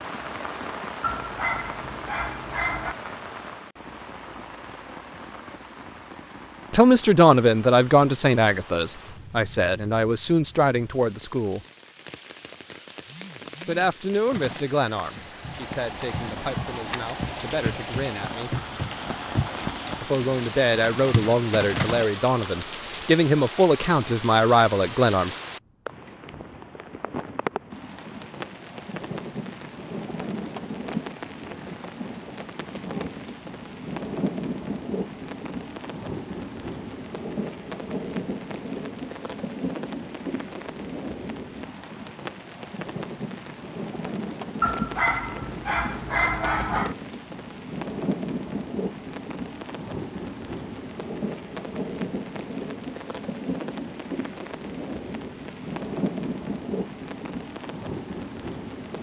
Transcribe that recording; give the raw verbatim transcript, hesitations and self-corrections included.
"Tell Mister Donovan that I've gone to Saint Agatha's," I said, and I was soon striding toward the school. "Good afternoon, Mister Glenarm," he said, taking the pipe from his mouth, the better to grin at me. Before going to bed, I wrote a long letter to Larry Donovan, giving him a full account of my arrival at Glenarm.